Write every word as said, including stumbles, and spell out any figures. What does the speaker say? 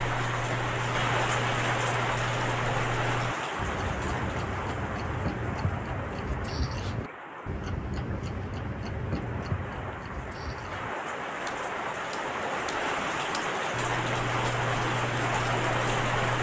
(no speech)